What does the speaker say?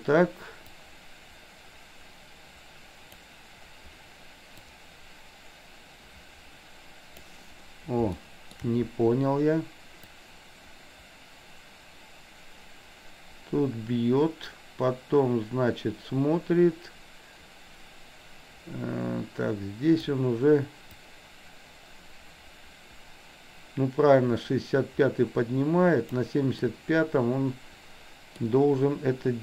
Так. О, не понял я. Тут бьет, потом, значит, смотрит. Так, здесь он уже, ну правильно, 65-й поднимает, на 75-м он должен это